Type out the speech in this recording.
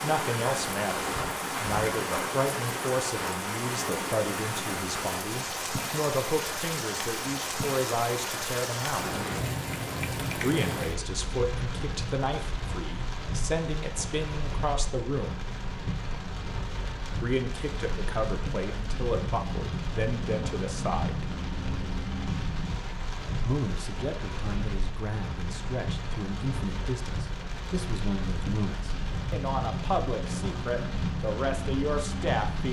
Nothing else mattered. Neither the frightening force of the needles that thudded into his body, nor the hooked fingers that reached for his eyes to tear them out. Brian raised his foot and kicked the knife free, sending it spinning across the room. Brian kicked at the cover plate until it buckled, then dented aside. Moments subjective time that is grabbed and stretched to an infinite distance. This was one of those moments. And on a public secret, the rest of your staff